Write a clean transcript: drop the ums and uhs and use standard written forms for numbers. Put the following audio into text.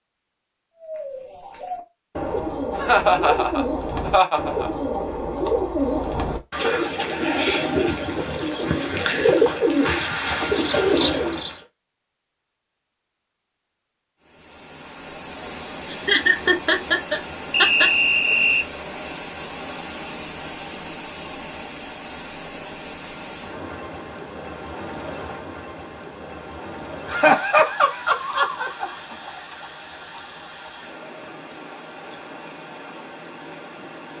(no speech)